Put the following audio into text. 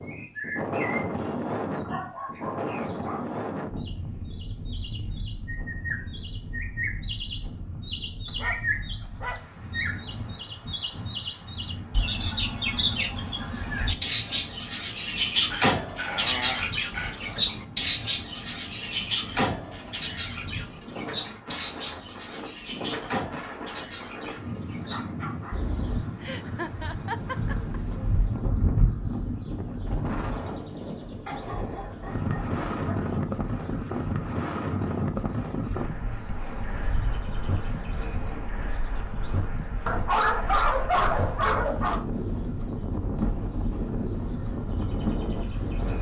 (no speech)